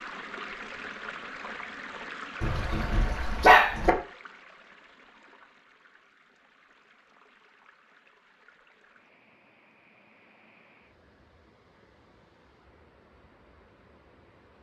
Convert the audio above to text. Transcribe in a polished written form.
(no speech)